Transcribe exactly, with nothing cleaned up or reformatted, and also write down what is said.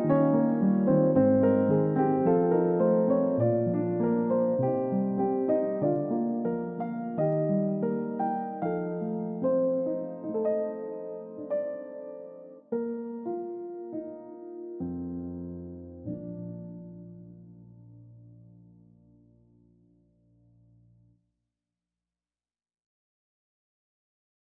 (no speech)